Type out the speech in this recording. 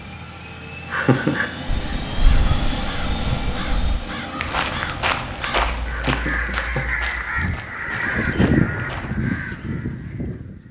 (no speech)